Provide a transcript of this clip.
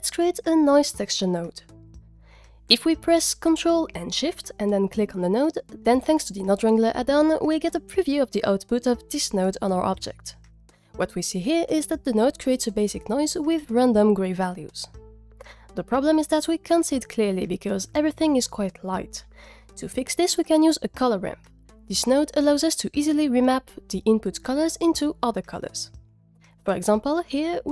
Let's create a noise texture node. If we press Ctrl and Shift and then click on the node, then thanks to the Node Wrangler add-on, we get a preview of the output of this node on our object. What we see here is that the node creates a basic noise with random gray values. The problem is that we can't see it clearly because everything is quite light. To fix this, we can use a color ramp. This node allows us to easily remap the input colors into other colors. For example, here